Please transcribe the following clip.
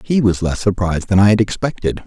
He was less surprised than I had expected.